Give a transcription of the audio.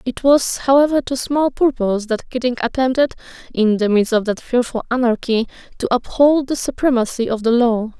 It was, however, to small purpose that Keating attempted, in the midst of that fearful anarchy, to uphold the supremacy of the law.